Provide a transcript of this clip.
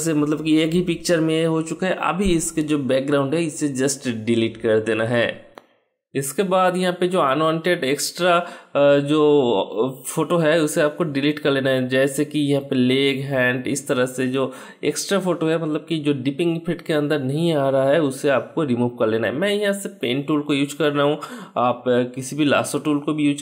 से मतलब कि एक ही पिक्चर में हो चुका है। अभी इसके जो बैकग्राउंड है इसे जस्ट डिलीट कर देना है। इसके बाद यहाँ पे जो अनवांटेड एक्स्ट्रा जो फोटो है उसे आपको डिलीट कर लेना है। जैसे कि यहाँ पे लेग, हैंड, इस तरह से जो एक्स्ट्रा फोटो है मतलब कि जो डिपिंग इफेक्ट के अंदर नहीं आ रहा है उसे आपको रिमूव कर लेना है। मैं यहाँ से पेन टूल को यूज कर रहा हूँ, आप किसी भी लासो टूल को भी यूज